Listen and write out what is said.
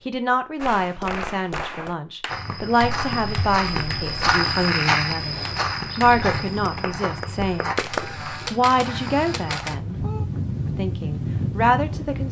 He did not rely upon the sandwich for lunch, but liked to have it by him in case he grew hungry at 11. Margaret could not resist saying: "Why did you go there, then?" thinking, rather to the